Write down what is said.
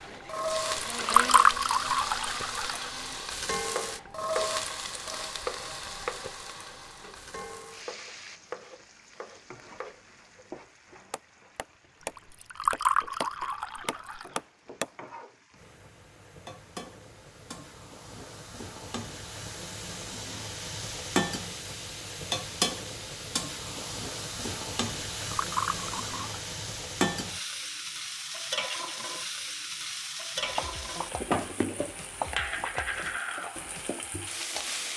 (no speech)